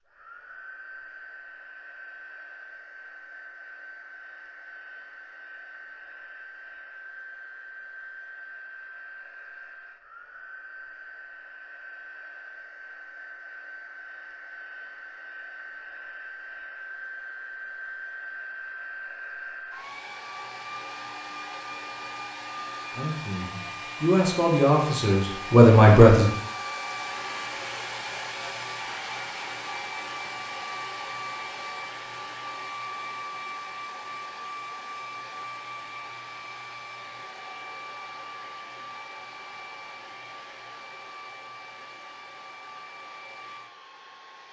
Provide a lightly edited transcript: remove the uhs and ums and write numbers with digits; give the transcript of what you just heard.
You ask all the officers whether my breath is...